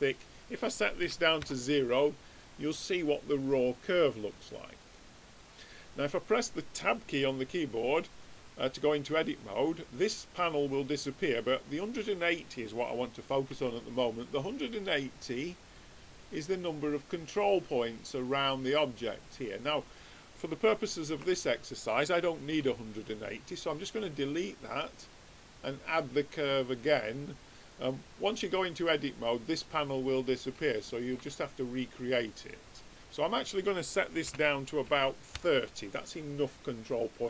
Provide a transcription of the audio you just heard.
thick. If I set this down to 0, you'll see what the raw curve looks like. Now if I press the tab key on the keyboard to go into edit mode, this panel will disappear, but the 180 is what I want to focus on at the moment. The 180 is the number of control points around the object here. Now for the purposes of this exercise I don't need 180, so I'm just going to delete that and add the curve again. Once you go into edit mode, this panel will disappear, so you'll just have to recreate it. So I'm actually going to set this down to about 30. That's enough control points.